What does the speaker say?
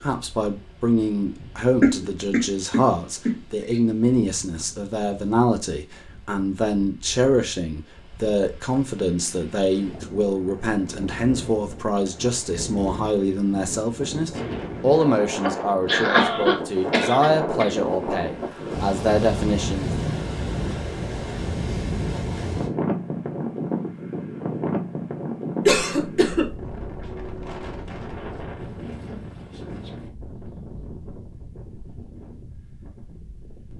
perhaps by bringing home to the judge's heart the ignominiousness of their venality, and then cherishing the confidence that they will repent and henceforth prize justice more highly than their selfishness. All emotions are attributable to desire, pleasure, or pain, as their definition.